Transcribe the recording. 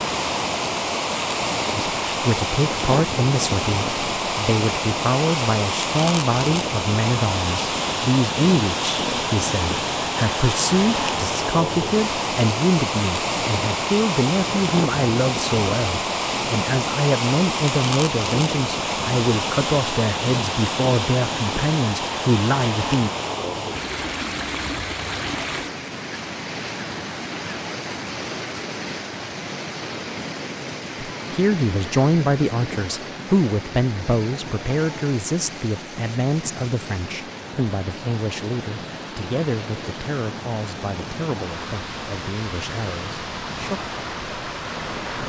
were to take part in the sortie. They were to be followed by a strong body of men-at-arms. "These English," he said, "have pursued, discomfited, and wounded me, and have killed the nephew whom I loved so well. And as I have none other mode of vengeance, I will cut off their heads before their companions who lie within Here he was joined by the archers, who with bent bows prepared to resist the advance of the French and by the English leader, together with the terror caused by the terrible effect of the English arrows, shook